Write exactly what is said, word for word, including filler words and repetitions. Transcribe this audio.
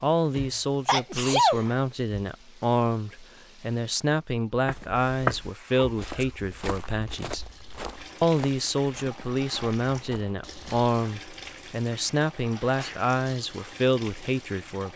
All these soldier police were mounted and armed, and their snapping black eyes were filled with hatred for Apaches. All these soldier police were mounted and armed, and their snapping black eyes were filled with hatred for